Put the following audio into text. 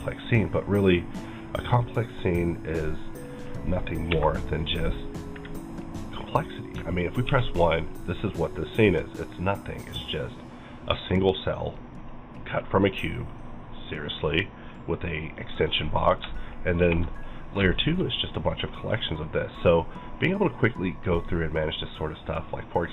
complex scene, but really a complex scene is nothing more than just complexity. I mean, if we press 1, this is what this scene is. It's nothing. It's just a single cell cut from a cube, seriously, with a extension box, and then layer 2 is just a bunch of collections of this. So being able to quickly go through and manage this sort of stuff, like for